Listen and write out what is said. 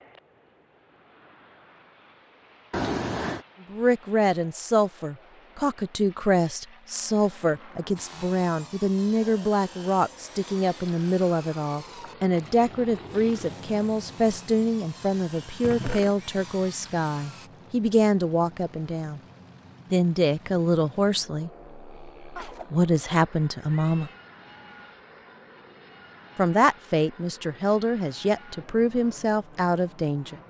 Brick red and sulphur, cockatoo crest, sulphur against brown, with a nigger black rock sticking up in the middle of it all, and a decorative frieze of camels festooning in front of a pure pale turquoise sky. He began to walk up and down. Then Dick, a little hoarsely, "What has happened to Amomma?" From that fate Mr. Helder has yet to prove himself out of danger.